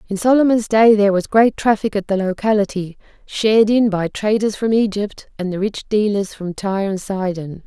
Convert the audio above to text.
In Solomon's day there was great traffic at the locality, shared in by traders from Egypt and the rich dealers from Tyre and Sidon.